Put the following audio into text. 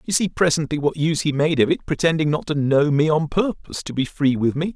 You see presently what use he made of it, pretending not to know me on purpose to be free with me.